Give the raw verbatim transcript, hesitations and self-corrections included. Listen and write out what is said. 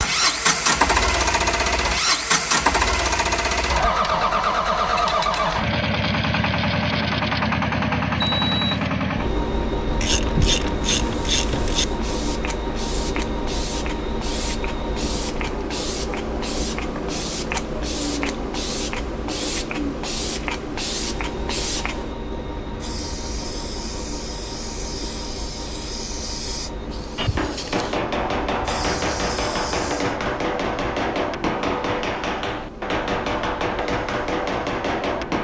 (no speech)